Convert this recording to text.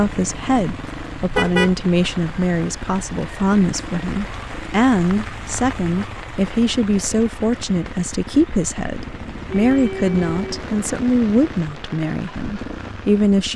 off his head upon an intimation of Mary's possible fondness for him, and, second, if he should be so fortunate as to keep his head, Mary could not and certainly would not marry him, even if she